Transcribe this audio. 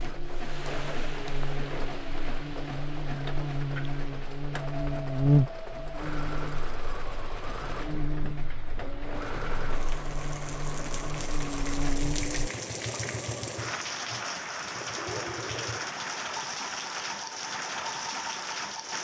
(no speech)